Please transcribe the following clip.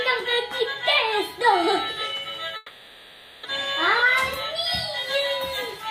(no speech)